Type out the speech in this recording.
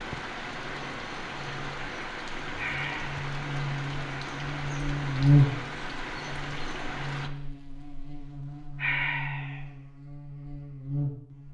(no speech)